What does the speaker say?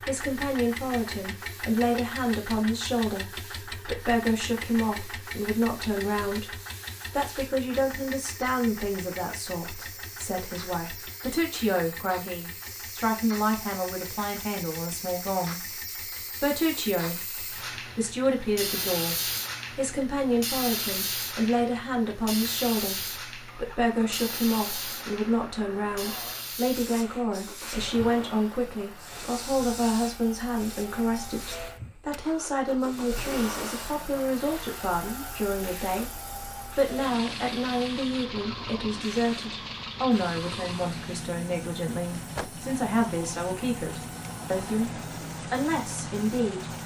His companion followed him and laid a hand upon his shoulder, but Bego shook him off and would not turn round. "That's because you don't understand things of that sort," said his wife. "Bertuccio!" cried he, striking the light hammer with a plain handle on a small gong. "Bertuccio!" The steward appeared at the door. His companion followed him and laid a hand upon his shoulder, but Bego shook him off and would not turn round. Lady Glencora, as she went on quickly, got hold of her husband's hand and caressed it. "That hillside among the trees is a popular resort at Baden during the day, but now, at 9 in the evening, it is deserted." "Oh no," returned Monte Cristo negligently. "Since I have this, I will keep it." "Unless, indeed,